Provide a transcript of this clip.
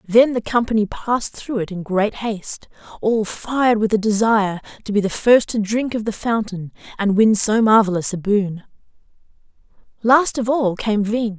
Then the company passed through it in great haste, all fired with a desire to be the first to drink of the fountain and win so marvellous a boon. Last of all came Ving,